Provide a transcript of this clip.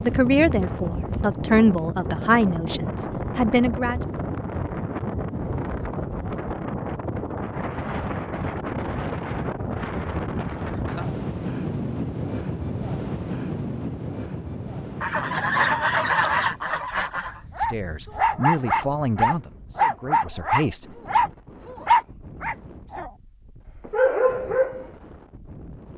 The career, therefore, of Turnbull of the high notions had been a gradual... stairs, nearly falling down them, so great was her haste.